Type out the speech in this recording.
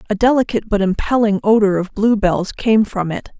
A delicate but impelling odor of bluebells came from it.